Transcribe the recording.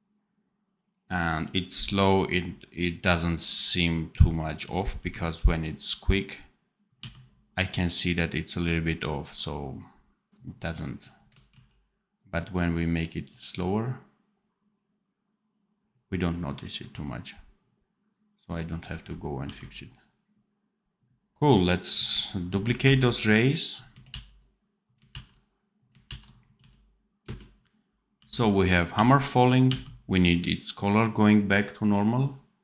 and it's slow, it doesn't seem too much off, because when it's quick I can see that it's a little bit off, so it doesn't. But when we make it slower, we don't notice it too much, so I don't have to go and fix it. Cool, let's duplicate those rays. So we have hammer falling, we need its color going back to normal.